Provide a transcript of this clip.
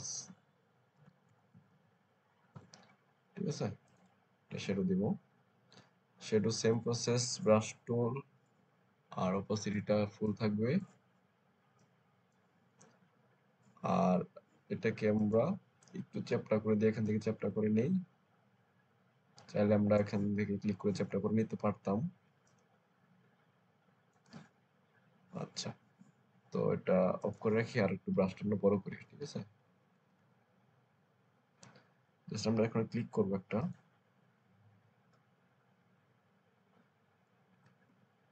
ঠিক আছে, এটা শ্যাডো দিব। শ্যাডো সেম প্রসেস, ব্রাশ টুল, আর অপাসিটিটা ফুল থাকবে। আর এটাকে আমরা একটু চ্যাপ্টা করে দিয়ে এখান থেকে চ্যাপ্টা করে নেই। চাইলে আমরা এখান থেকে ক্লিক করে চ্যাপ্টা করে নিতে পারতাম। আচ্ছা, তো এটা অফ করে রাখি আর একটু ব্রাশটা বড় করি। ঠিক আছে, জাস্ট আমরা এখন ক্লিক করব একটা,